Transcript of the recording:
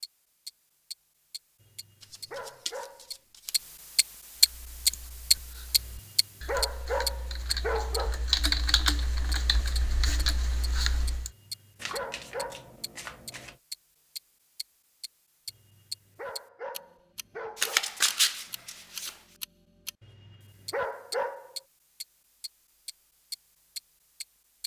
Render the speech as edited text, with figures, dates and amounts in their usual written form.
(no speech)